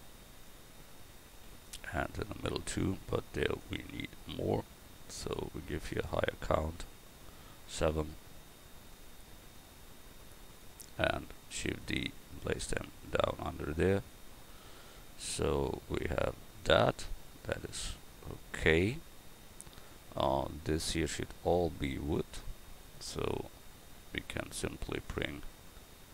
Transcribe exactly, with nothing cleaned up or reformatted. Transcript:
and in the middle too, but there we need more, so we give here a higher count, seven, and Shift D, place them down under there. So we have that, that is okay. Uh, this here should all be wood, so we can simply bring